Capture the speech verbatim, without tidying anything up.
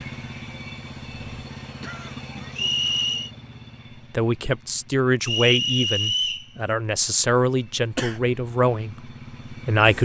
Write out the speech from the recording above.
Though we kept steerage way even at our necessarily gentle rate of rowing, and I could